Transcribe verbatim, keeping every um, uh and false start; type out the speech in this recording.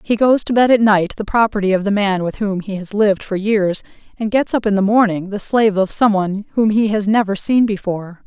He goes to bed at night the property of the man with whom he has lived for years, and gets up in the morning the slave of someone whom he has never seen before.